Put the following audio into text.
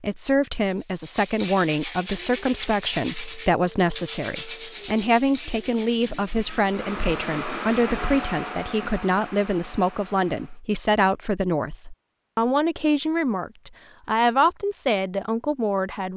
It served him as a second warning of the circumspection that was necessary, and having taken leave of his friend and patron, under the pretense that he could not live in the smoke of London, he set out for the north. On one occasion remarked, "I have often said that Uncle Mord had